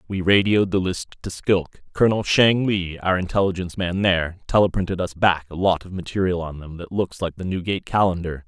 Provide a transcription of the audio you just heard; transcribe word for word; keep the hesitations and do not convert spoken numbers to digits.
We radioed the list to Skilk. Colonel Shang Li, our intelligence man there, teleprinted us back a lot of material on them that looks like the Newgate calendar.